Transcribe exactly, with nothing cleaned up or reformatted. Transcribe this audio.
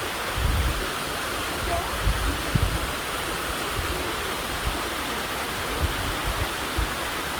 (no speech)